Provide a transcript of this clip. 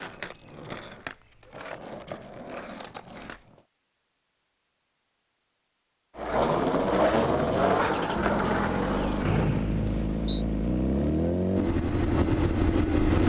(no speech)